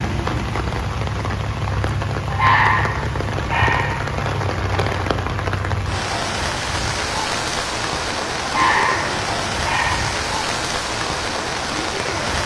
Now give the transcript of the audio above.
(no speech)